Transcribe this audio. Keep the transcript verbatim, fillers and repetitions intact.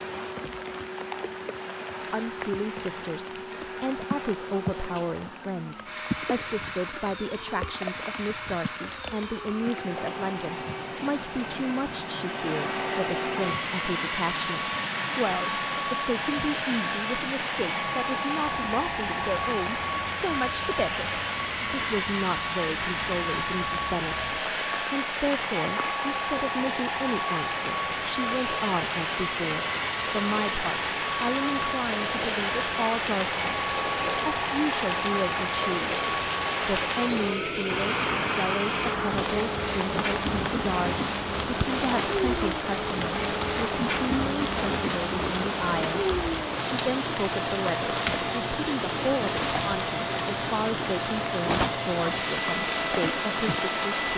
unruly sisters, and Abby's overpowering friend, assisted by the attractions of Miss Darcy and the amusements of London, might be too much, she feared, for the strength of his attachment. Well, if they can be easy with an estate that is not lawfully their own, so much the better. This was not very consoling to Missus Bennet, and therefore, instead of making any answer, she went on as before. For my part, I am inclined to believe it all Darcy's. But you shall do as you choose. With unused dealers, sellers of edibles, drinkers, and cigars, who seem to have plenty of customers, were continually circulating in the aisles. He then spoke of the letter, repeating the whole of its contents as far as they concerned George Wickham, date of her sister's